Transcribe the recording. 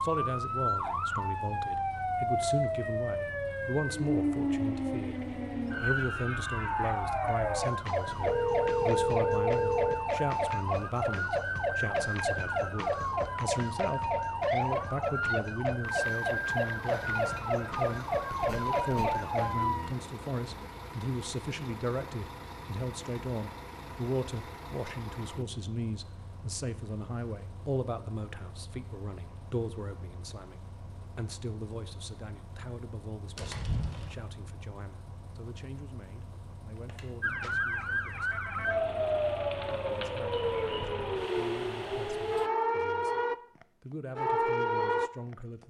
Solid as it was, and strongly bolted, it would soon have given way, but once more fortune interfered. Over the thunderstorm of blows, the cry of a sentinel was heard. It was followed by another. Shouts ran along the battlements. Shouts answered out of the wood. As for himself, one looked backward to where the windmill sails were turning black against the blue of heaven, one looked forward to the high ground of Tunstall Forest, and he was sufficiently directed, and held straight on, the water washing to his horse's knees, as safe as on a highway. All about the moat house, feet were running, doors were opening and slamming, and still the voice of Sir Daniel towered above all this bustle, shouting for Joanna. So the change was made, and they went forward as briskly as they could. The good abbot of Holyrood was a strong pillar to